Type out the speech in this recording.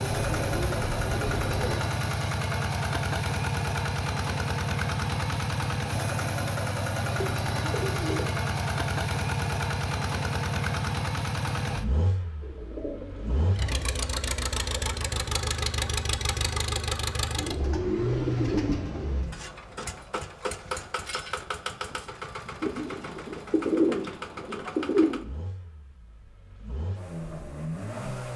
(no speech)